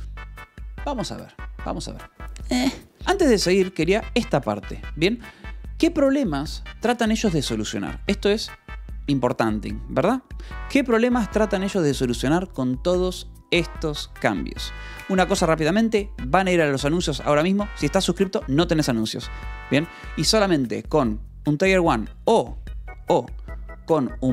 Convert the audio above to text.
Vamos a ver. Antes de seguir, quería esta parte. ¿Bien? ¿Qué problemas tratan ellos de solucionar? Esto es importante, ¿verdad? ¿Qué problemas tratan ellos de solucionar con todos estos cambios? Una cosa rápidamente, van a ir a los anuncios ahora mismo. Si estás suscrito, no tenés anuncios. ¿Bien? Y solamente con un Tiger One o con un